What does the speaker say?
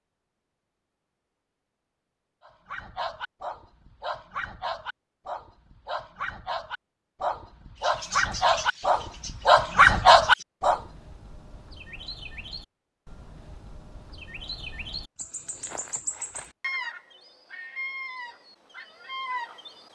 (no speech)